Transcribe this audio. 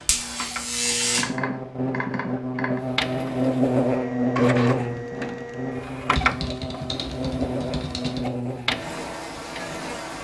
(no speech)